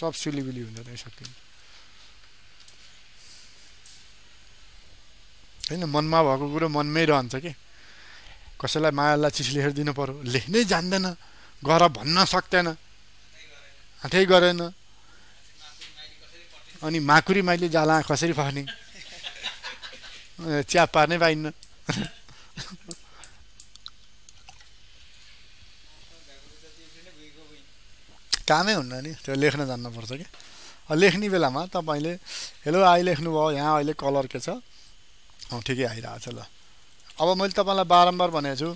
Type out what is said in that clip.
सब सिलिबिली हुँदैन सकिन्छ हैन मनमा भएको कुरा मनमै रहन्छ के कसैलाई मायालाई चिठी लेखेर दिन पर्यो लेख्नै जान्दैन गर भन्न सक्दैन हातै गरेन अनि माकुरी माइली जाला कसरी फस्ने च्याप पार्नै पाइन्न कामै हुन्न नि त्यो लेख्न जान्न पर्छ के लेख्ने बेलामा तपाईले हेलो आई लेख्नु भयो यहाँ अहिले कलर के छ ठिकै आइरहेछ ल अब मैले तपाईलाई बारम्बार भनेको छु